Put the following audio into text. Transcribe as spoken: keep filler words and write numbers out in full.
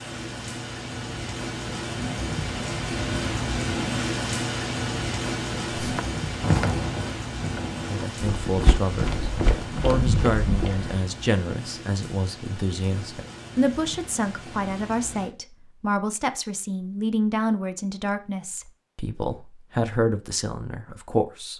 Full strawberries. Orr's garden was as generous as it was enthusiastic. The bush had sunk quite out of our sight. Marble steps were seen, leading downwards into darkness. People had heard of the cylinder, of course,